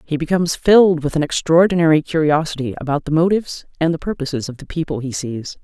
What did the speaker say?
He becomes filled with an extraordinary curiosity about the motives and the purposes of the people he sees.